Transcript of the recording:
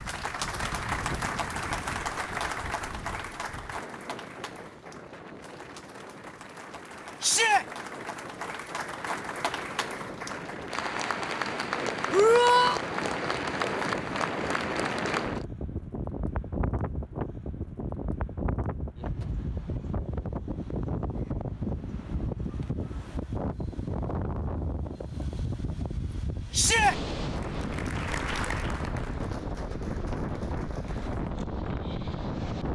Shit! Shit!